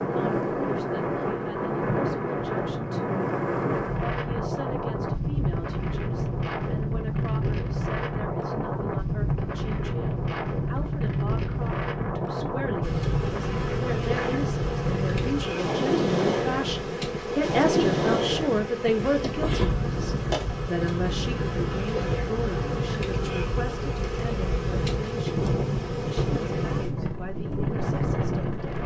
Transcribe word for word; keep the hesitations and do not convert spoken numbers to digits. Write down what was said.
Not, of course, that he had any personal objection to it, but he is set against female teachers, and when a Crawford said there is nothing on earth can change him, Alfred and Bob Crawford took squarely at it because they're dead innocent and their usual gentlemanly fashion. Yet Esther felt sure that they were the guilty ones, that unless she could regain her authority she would be requested to hand in her resignation, which she was bound to by the intercessory statement of